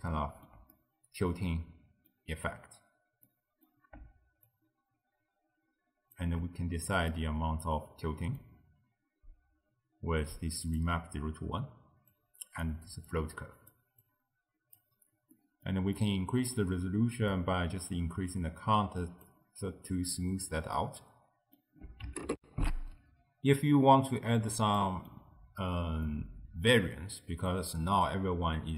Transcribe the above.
kind of tilting effect. And we can decide the amount of tilting with this remap 0 to 1 and the float curve. And we can increase the resolution by just increasing the count to smooth that out. If you want to add some variance, because now everyone